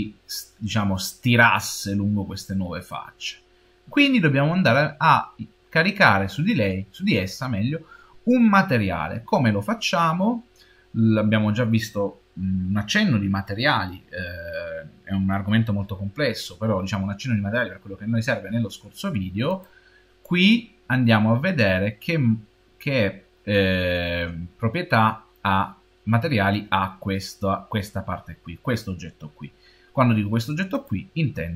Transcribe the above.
diciamo, stirasse lungo queste nuove facce. Quindi dobbiamo andare a caricare su di essa meglio, un materiale. Come lo facciamo? L'abbiamo già visto un accenno di materiali, è un argomento molto complesso, però diciamo un accenno di materiali per quello che a noi serve nello scorso video. Qui andiamo a vedere che proprietà ha materiali ha questa parte qui, questo oggetto qui. Quando dico questo oggetto qui intendo